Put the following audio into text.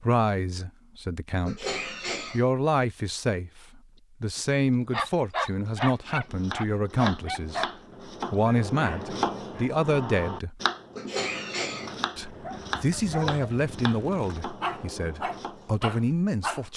"Rise," said the Count. "Your life is safe. The same good fortune has not happened to your accomplices. One is mad, the other dead." "This is all I have left in the world," he said, "out of an immense fortune.